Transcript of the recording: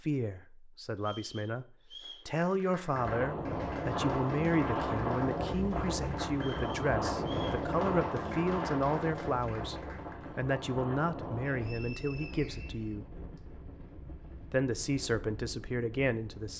fear," said Labismena. "Tell your father that you will marry the king when the king presents you with a dress the color of the fields and all their flowers, and that you will not marry him until he gives it to you." Then the sea serpent disappeared again into the